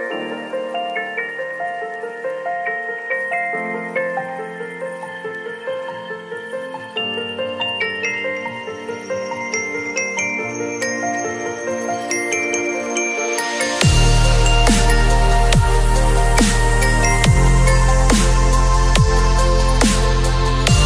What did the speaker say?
(no speech)